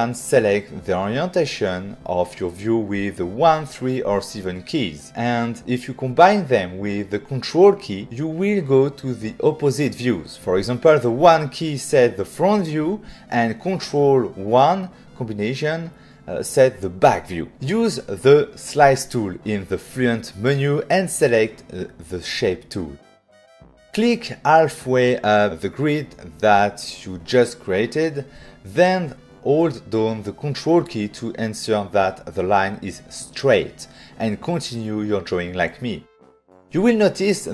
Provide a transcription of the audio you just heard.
and select the orientation of your view with the 1, 3 or 7 keys. And if you combine them with the Control key, you will go to the opposite views. For example, the 1 key set the front view and Control 1 combination set the back view. Use the Slice tool in the Fluent menu and select the Shape tool. Click halfway up the grid that you just created, then hold down the Control key to ensure that the line is straight and continue your drawing like me. You will notice